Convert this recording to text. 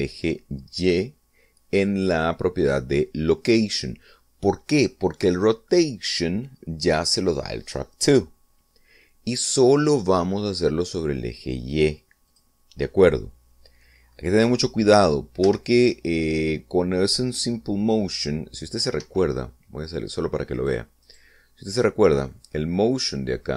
eje Y en la propiedad de location. ¿Por qué? Porque el rotation ya se lo da el track2. Y solo vamos a hacerlo sobre el eje Y. ¿De acuerdo? Hay que tener mucho cuidado porque con Earth Simple Motion, si usted se recuerda, voy a hacer solo para que lo vea. Si usted se recuerda, el motion de acá